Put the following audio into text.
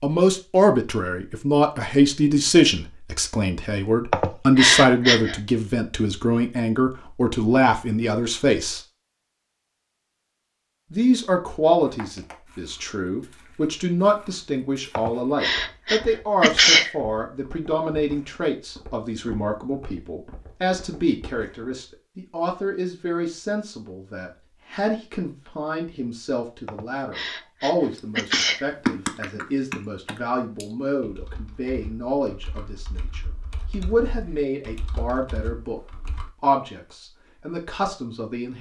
"A most arbitrary, if not a hasty decision," exclaimed Hayward, undecided whether to give vent to his growing anger or to laugh in the other's face. "These are qualities, it is true, which do not distinguish all alike, but they are so far the predominating traits of these remarkable people as to be characteristic. The author is very sensible that, had he confined himself to the latter, always the most effective as it is the most valuable mode of conveying knowledge of this nature, he would have made a far better book. Objects and the customs of the